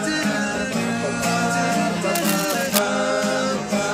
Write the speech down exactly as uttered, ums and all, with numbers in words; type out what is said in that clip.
(no speech)